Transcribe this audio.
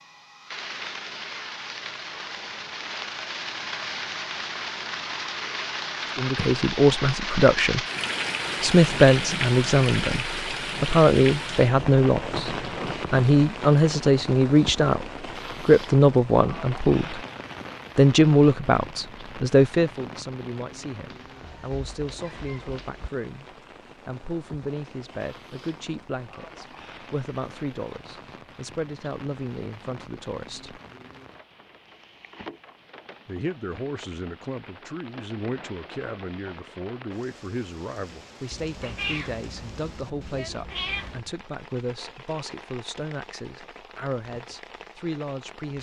Indicated automatic production. Smith bent and examined them. Apparently they had no locks, and he unhesitatingly reached out, gripped the knob of one and pulled. Then Jim will look about, as though fearful that somebody might see him, and will steal softly into a back room, and pull from beneath his bed a good cheap blanket, worth about $3, and spread it out lovingly in front of the tourist. They hid their horses in a clump of trees and went to a cabin near the ford to wait for his arrival. We stayed there 3 days and dug the whole place up, and took back with us a basket full of stone axes, arrowheads, 3 large prehistoric